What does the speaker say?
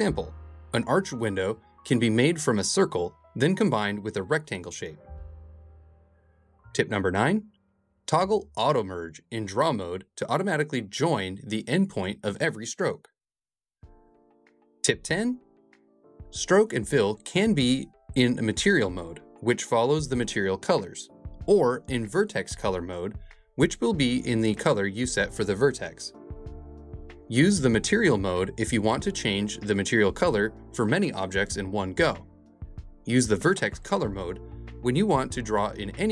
Example, an arch window can be made from a circle, then combined with a rectangle shape. Tip number 9, toggle auto merge in draw mode to automatically join the endpoint of every stroke. Tip 10, stroke and fill can be in material mode, which follows the material colors, or in vertex color mode, which will be in the color you set for the vertex. Use the material mode if you want to change the material color for many objects in one go. Use the vertex color mode when you want to draw in any